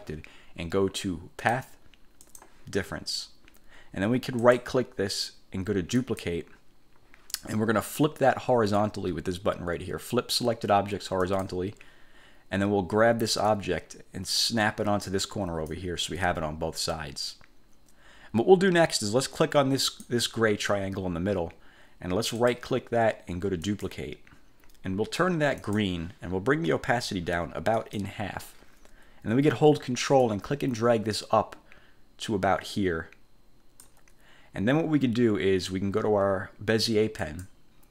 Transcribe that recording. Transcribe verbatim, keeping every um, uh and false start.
and go to path difference. And then we could right click this and go to duplicate. And we're going to flip that horizontally with this button right here. Flip selected objects horizontally. And then we'll grab this object and snap it onto this corner over here so we have it on both sides. And what we'll do next is let's click on this, this gray triangle in the middle. And let's right click that and go to duplicate. And we'll turn that green and we'll bring the opacity down about in half. And then we can hold control and click and drag this up to about here. And then what we can do is we can go to our Bezier pen